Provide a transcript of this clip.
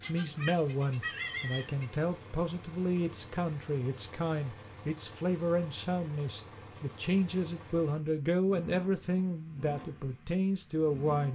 please no one, and I can tell positively its country, its kind, its flavor and soundness, the changes it will undergo and everything that pertains to a wine.